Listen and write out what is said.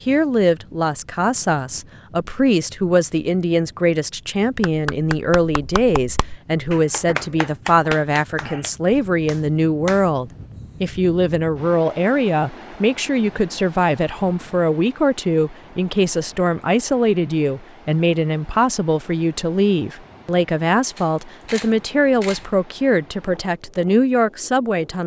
Here lived Las Casas, a priest who was the Indians' greatest champion in the early days and who is said to be the father of African slavery in the New World. If you live in a rural area, make sure you could survive at home for a week or two in case a storm isolated you and made it impossible for you to leave. Lake of asphalt that the material was procured to protect the New York subway tunnel